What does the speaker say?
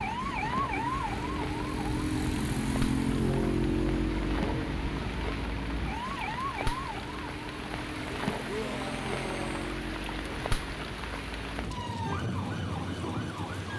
(no speech)